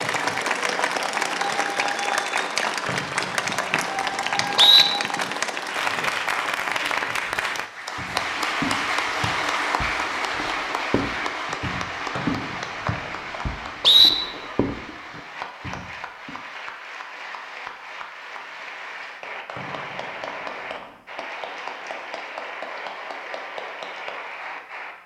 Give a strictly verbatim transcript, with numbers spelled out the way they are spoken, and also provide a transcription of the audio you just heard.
(no speech)